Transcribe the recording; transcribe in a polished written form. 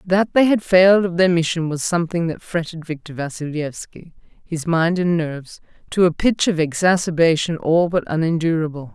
That they had failed of their mission was something that fretted Viktor Vassilyevsky, his mind and nerves, to a pitch of exacerbation all but unendurable.